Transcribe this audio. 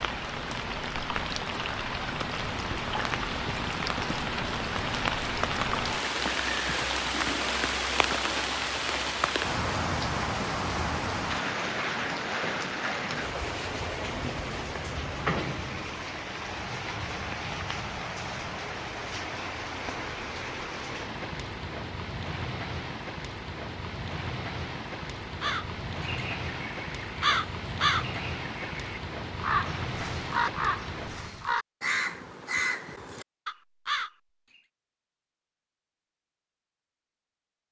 (no speech)